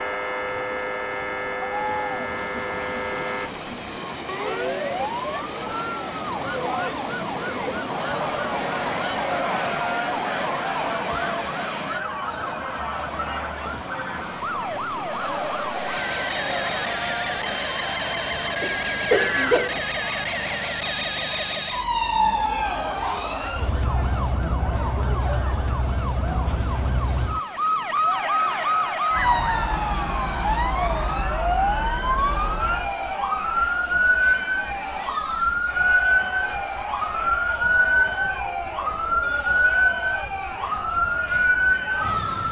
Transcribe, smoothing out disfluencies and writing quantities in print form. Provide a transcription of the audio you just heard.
(no speech)